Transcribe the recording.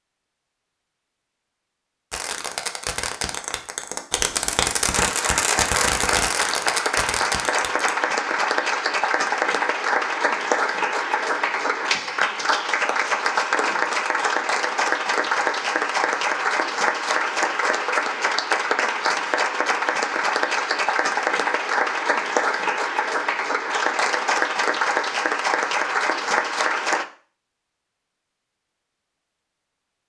(no speech)